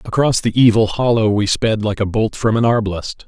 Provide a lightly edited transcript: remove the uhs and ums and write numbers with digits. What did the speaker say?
Across the evil hollow we sped like a bolt from an arbalest.